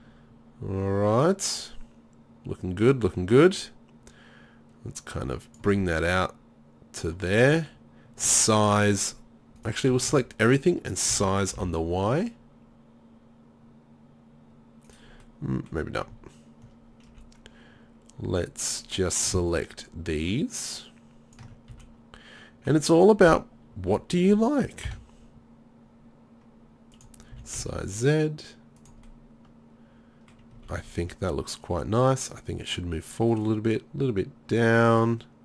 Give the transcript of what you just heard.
Alright. Looking good, looking good. Let's kind of bring that out to there. Size. Actually, we'll select everything and size on the Y. Maybe not. Let's just select these. And it's all about what do you like? Size Z. I think that looks quite nice. I think it should move forward a little bit down.